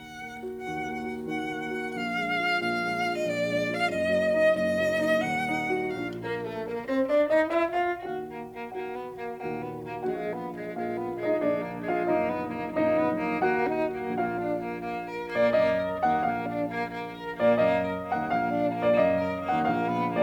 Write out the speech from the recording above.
(no speech)